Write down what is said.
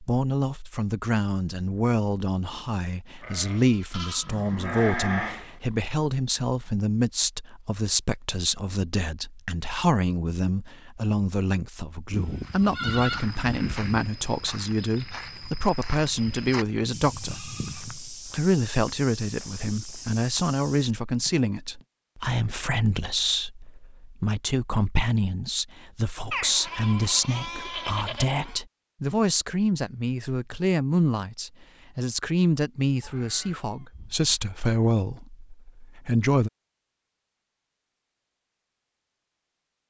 Borne aloft from the ground and whirled on high as a leaf in the storms of autumn, he beheld himself in the midst of the spectres of the dead, and hurrying with them along the length of gloom. "I'm not the right companion for a man who talks as you do. The proper person to be with you is a doctor." I really felt irritated with him, and I saw no reason for concealing it. "I am friendless. My two companions, the fox and the snake, are dead." The voice screams at me through a clear moonlight, as it screamed at me through a sea fog. "Sister, farewell. Enjoy